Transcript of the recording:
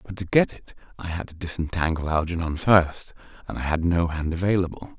But to get it, I had to disentangle Algernon first, and I had no hand available.